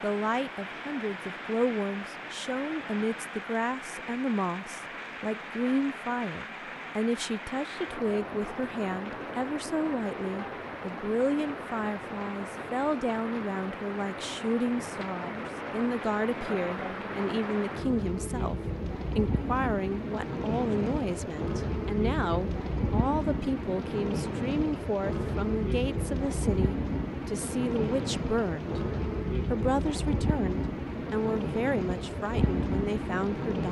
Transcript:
The light of hundreds of glowworms shone amidst the grass and the moss like green fire, and if she touched a twig with her hand ever so lightly, the brilliant fireflies fell down around her like shooting stars. Then the guard appeared, and even the king himself, inquiring what all the noise meant. And now all the people came streaming forth from the gates of the city to see the witch burned. Her brothers returned, and were very much frightened when they found her